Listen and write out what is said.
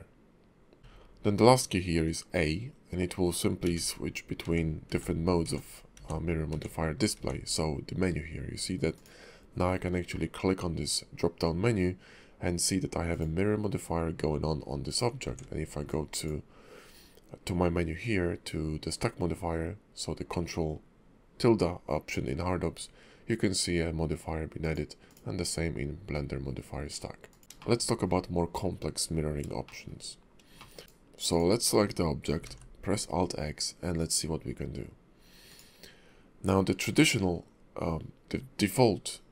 Then the last key here is A, and it will simply switch between different modes of mirror modifier display. So the menu here, you see that now I can actually click on this drop down menu and see that I have a mirror modifier going on this object. And if I go to my menu here, to the stack modifier, so the Control tilde option in HardOps, you can see a modifier being added, and the same in Blender modifier stack. Let's talk about more complex mirroring options. So let's select the object, press Alt-X, and let's see what we can do. Now the traditional, the default